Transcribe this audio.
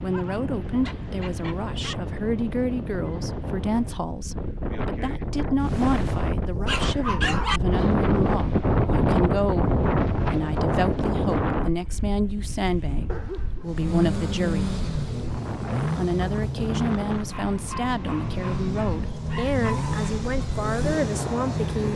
When the road opened, there was a rush of hurdy-gurdy girls for dance halls, but that did not modify the rough chivalry of an unwritten law. You can go, and I devoutly hope the next man you sandbag will be one of the jury. On another occasion, a man was found stabbed on the Caribou Road. And as he went farther, the swamp became